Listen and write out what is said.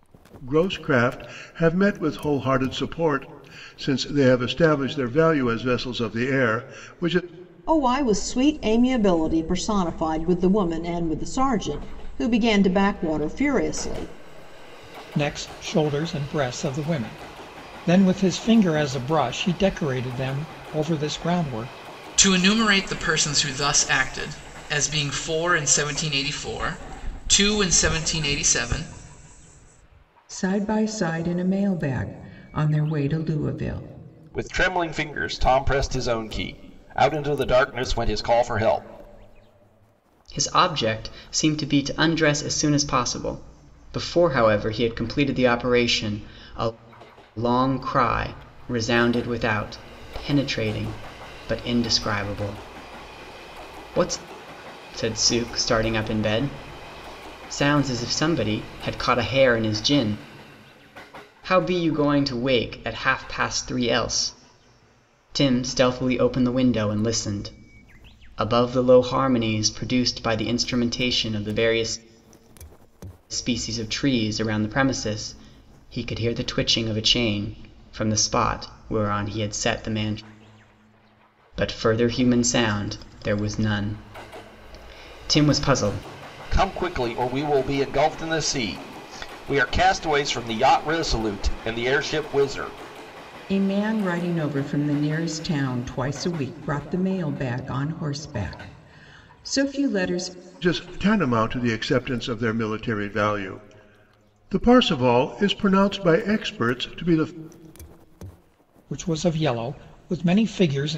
Gross craft have met with whole hearted support, since they have established their value as vessels of the air, which is... Oh, I was sweet amiability personified with the woman and with the sergeant, who began to backwater furiously. Next, shoulders and breasts of the women. Then with his finger as a brush, he decorated them over this groundwork. To enumerate the persons who thus acted, as being 4 in 1784, 2 in 1787, side by side in a mail bag, on their way to Louisville. With trembling fingers, Tom pressed his own key. Out into the darkness went his call for help. His object seemed to be to undress as soon as possible. Before, however, he had completed the operation, a long cry resounded without, penetrating, but indescribable. "What's that?" said Suk, starting up in bed. "Sounds as if somebody had caught a hair in his gin. How be you going to wake at 3:30 else?" Tim stealthily opened the window and listened. Above the low harmonies produced by the instrumentation of the various species of trees around the premises, he could hear the twitching of a chain from the spot whereon he had set the man. But further human sound there was none. Tim was puzzled. "Come quickly, or we will be engulfed in the sea. We are castaways from the yacht Resolute and the airship Whizzer." A man riding over from the nearest town twice a week brought the mail bag on horseback. So few letters, just tantamount to the acceptance of their military value. The Parseval is pronounced by experts to be the which was of yellow, with many figures